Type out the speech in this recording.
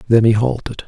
Then he halted.